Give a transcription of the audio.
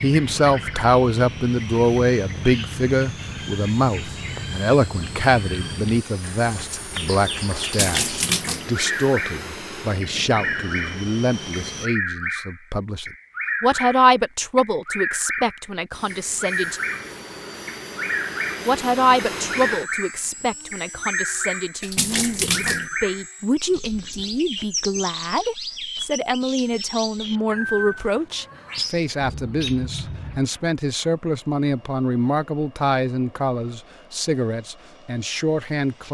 He himself towers up in the doorway, a big figure with a mouth, an eloquent cavity beneath a vast black mustache, distorted by his shout to these relentless agents of publicity. What had I but trouble to expect when I condescended? What had I but trouble to expect when I condescended to reason with a babe? Would you indeed be glad? Said Emily in a tone of mournful reproach. His face after business, and spent his surplus money upon remarkable ties and collars, cigarettes, and shorthand